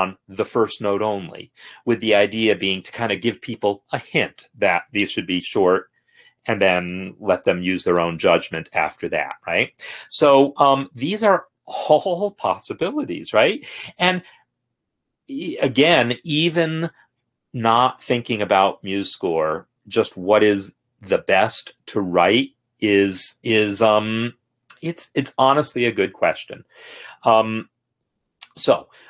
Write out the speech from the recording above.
on the first note only, with the idea being to kind of give people a hint that these should be short and then let them use their own judgment after that, right? So these are all possibilities, right? And again, even not thinking about MuseScore, just what is the best to write is it's honestly a good question. So